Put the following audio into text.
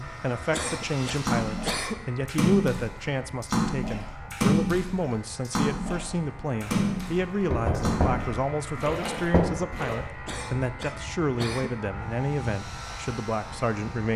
and affect the change in pilots, and yet he knew that the chance must be taken. For the brief moments since he had first seen the plane, he had realized that Black was almost without experience as a pilot, and that death surely awaited them in any event should the Black Sergeant remain.